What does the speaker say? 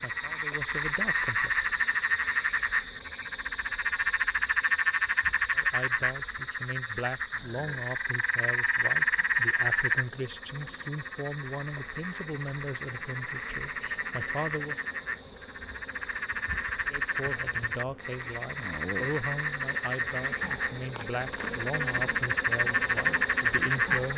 My father was of a dark complexion. Eyebrows, which remained black long after his hair was white. The African Christians soon formed one of the principal members of the primitive church. My father was great forehead and dark hazel eyes, overhung by eyebrows which remained black long after his hair was white. With the influence